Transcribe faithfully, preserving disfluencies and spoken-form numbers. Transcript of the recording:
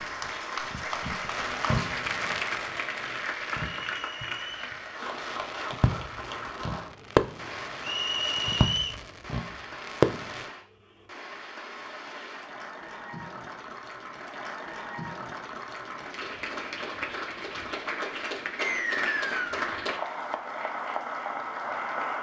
(no speech)